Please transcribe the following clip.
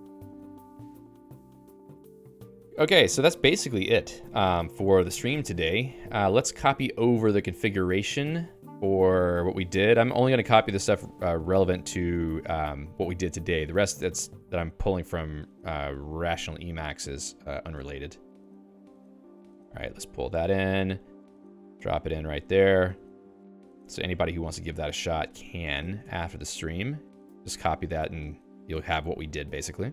Okay, so that's basically it for the stream today. Let's copy over the configuration for what we did. I'm only going to copy the stuff relevant to what we did today. The rest that I'm pulling from Rational Emacs is unrelated. All right, let's pull that in, drop it in right there. So anybody who wants to give that a shot can after the stream. Just copy that and you'll have what we did basically.